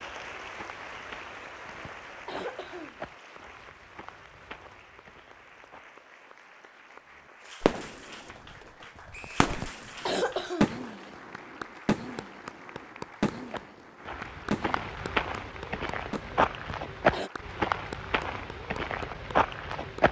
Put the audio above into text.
(no speech)